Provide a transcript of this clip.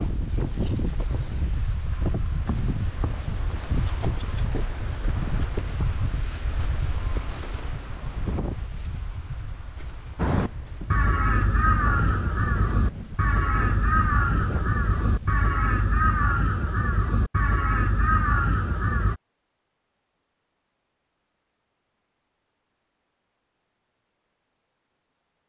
(no speech)